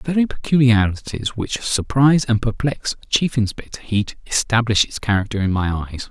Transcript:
very peculiarities which surprise and perplex Chief Inspector Heat establish its character in my eyes.